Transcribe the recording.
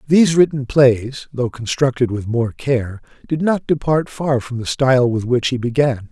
These written plays, though constructed with more care, did not depart far from the style with which he began.